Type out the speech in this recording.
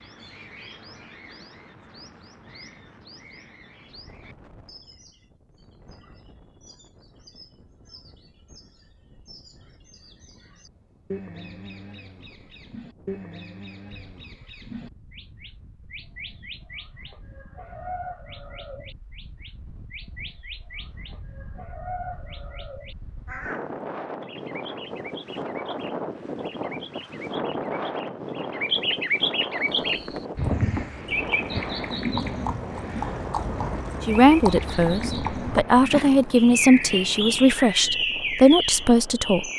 She rambled at first, but after they had given her some tea she was refreshed, though not disposed to talk.